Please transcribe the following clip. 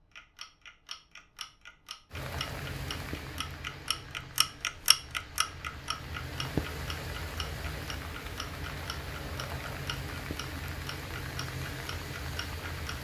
(no speech)